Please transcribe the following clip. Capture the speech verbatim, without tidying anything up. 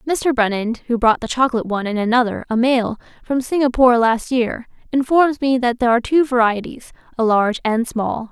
Mister Brennan, who brought the chocolate one and another, a male, from Singapore last year, informs me that there are two varieties, a large and small.